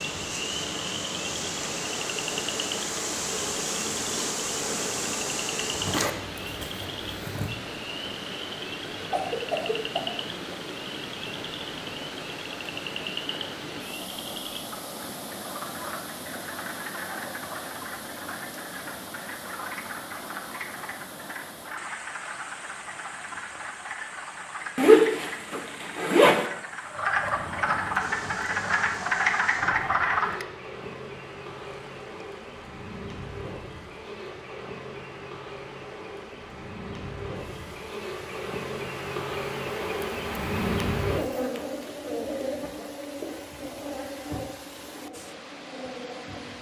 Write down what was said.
(no speech)